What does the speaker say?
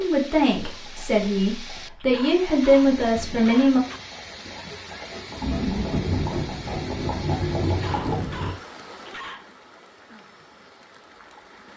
"I would think," said he, "that you had been with us for many months."